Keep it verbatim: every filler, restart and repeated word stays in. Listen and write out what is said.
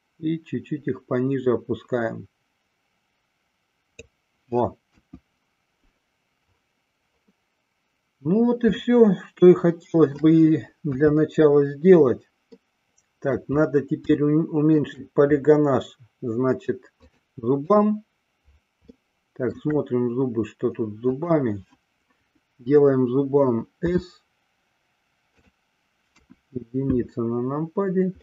И чуть-чуть их пониже опускаем. Во. Ну вот и все, что и хотелось бы и для начала сделать. Так, надо теперь уменьшить полигонаж, значит, зубам. Так, смотрим зубы, что тут с зубами. Делаем зубам S. Единица на нампаде.